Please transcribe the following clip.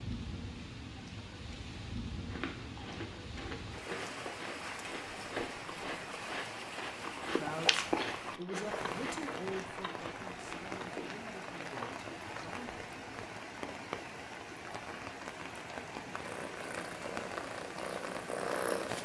It was a little old for